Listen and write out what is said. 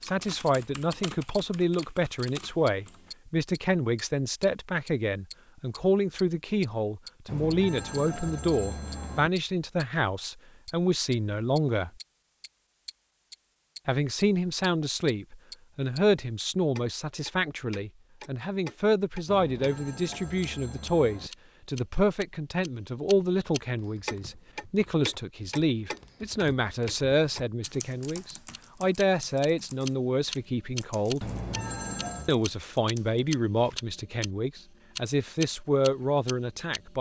Satisfied that nothing could possibly look better in its way, Mr. Kenwigs then stepped back again, and calling through the keyhole to Morleena to open the door, vanished into the house and was seen no longer. Having seen him sound asleep, and heard him snore most satisfactorily, and having further presided over the distribution of the toys, to the perfect contentment of all the little Kenwigses, Nicholas took his leave. "It's no matter, sir," said Mr. Kenwigs. "I dare say it's none the worse for keeping cold." "There was a fine baby," remarked Mr. Kenwigs, as if this were rather an attack